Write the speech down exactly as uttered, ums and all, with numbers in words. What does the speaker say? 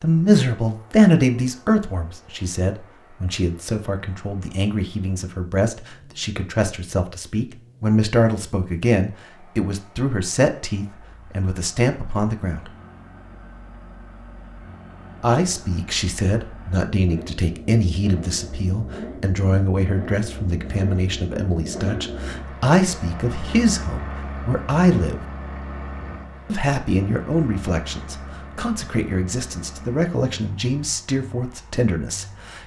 "The miserable vanity of these earthworms," she said, when she had so far controlled the angry heavings of her breast that she could trust herself to speak. When Miss Dartle spoke again, it was through her set teeth and with a stamp upon the ground. "I speak," she said, not deigning to take any heed of this appeal, and drawing away her dress from the contamination of Emily's touch. "I speak of his home, where I live. Live happy in your own reflections. Consecrate your existence to the recollection of James Steerforth's tenderness.